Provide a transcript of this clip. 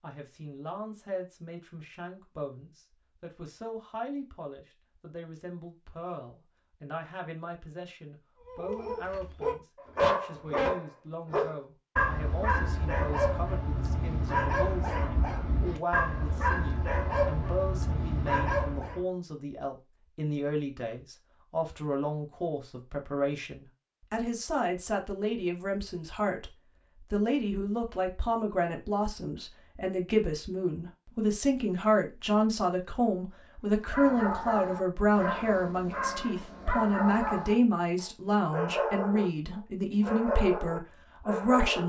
I have seen lance heads made from shank bones that were so highly polished that they resembled pearl, and I have in my possession bow and arrow points such as were used long ago. I have also seen bows covered with the skins of the bull slain, or wound with sinew, and bows have been made from the horns of the elk in the early days, after a long course of preparation." At his side sat the lady of Remsen's heart, the lady who looked like pomegranate blossoms and the gibbous moon. With a sinking heart John saw the comb with a curling cloud of her brown hair among its teeth upon a macadamized lounge and read, in the evening paper, of Russian